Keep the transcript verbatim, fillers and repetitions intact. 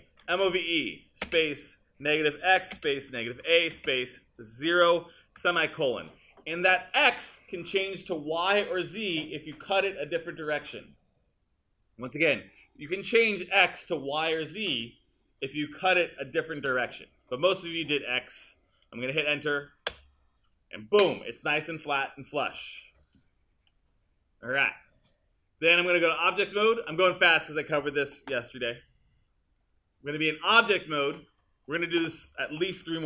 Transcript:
M O V E space negative x space negative a space zero semicolon. And that x can change to y or z if you cut it a different direction. Once again, you can change x to y or z if you cut it a different direction. But most of you did x. I'm going to hit enter. And boom, it's nice and flat and flush. All right. Then I'm going to go to object mode. I'm going fast because I covered this yesterday. I'm going to be in object mode. We're going to do this at least three more